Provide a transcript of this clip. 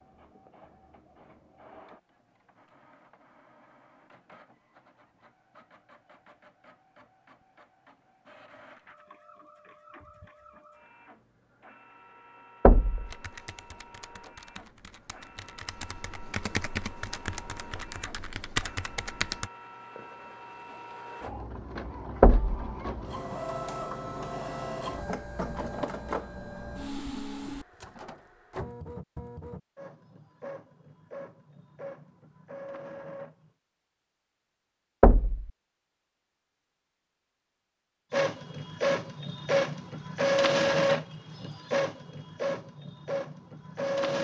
(no speech)